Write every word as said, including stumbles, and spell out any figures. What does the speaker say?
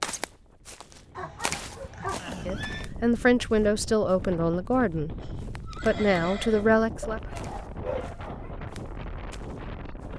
And the French window still opened on the garden. But now, to the relics left.